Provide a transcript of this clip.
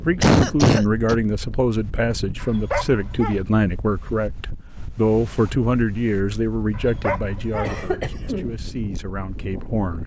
Pre-conclusion regarding the supposed passage from the Pacific to the Atlantic were correct, though for 200 years they were rejected by geographers as U.S. seas around Cape Horn.